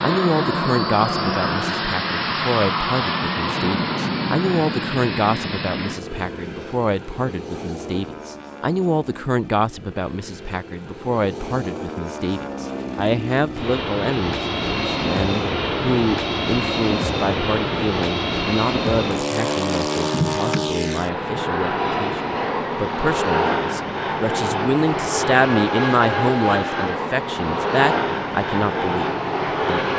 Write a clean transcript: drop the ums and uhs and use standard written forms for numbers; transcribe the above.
I knew all the current gossip about Mrs. Packard before I had parted with Ms. Davies. I knew all the current gossip about Mrs. Packard before I had parted with Ms. Davies. I knew all the current gossip about Mrs. Packard before I had parted with Ms. Davies. I have political enemies, of course, men who, influenced by party feeling, are not above attacking my faith and possibly my official reputation. But personal enemies, wretches willing to stab me in my home life and affections, that I cannot believe.